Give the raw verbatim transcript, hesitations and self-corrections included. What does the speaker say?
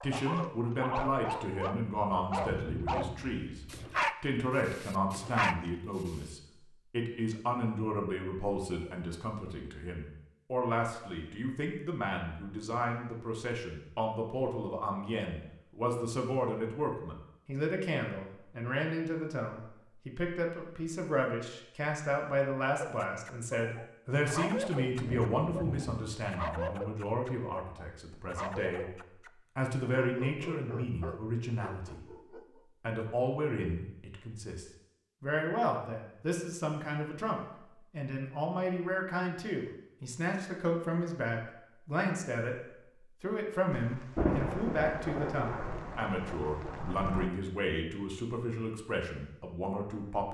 Titian would have been polite to him and gone on steadily with his trees. Tintoret cannot stand the ignobleness. It is unendurably repulsive and discomforting to him. Or lastly, do you think the man who designed the procession on the portal of Amiens was the subordinate workman? He lit a candle and ran into the tunnel. He picked up a piece of rubbish cast out by the last blast and said, "There seems to me to be a wonderful misunderstanding among the majority of architects at the present day as to the very nature and meaning of originality, and of all wherein it consists." Very well, then. This is some kind of a trunk, and an almighty rare kind, too. He snatched the coat from his back, glanced at it, threw it from him, and flew back to the tunnel. Amateur, blundering his way to a superficial expression of one or two pop